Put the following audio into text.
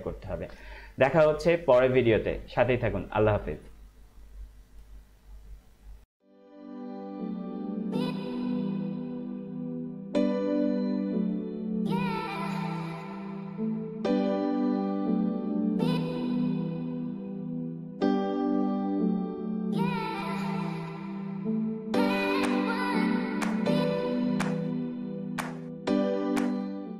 করতে হবে। দেখা হচ্ছে পরের ভিডিওতে, সাথেই থাকুন। আল্লাহ হাফেজ।